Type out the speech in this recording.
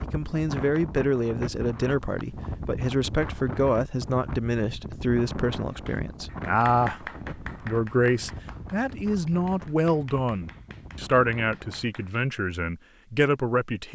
He complains very bitterly of this at a dinner party, but his respect for Goethe has not diminished through this personal experience. Your Grace, that is not well done. Starting out to seek adventures and get up a reputation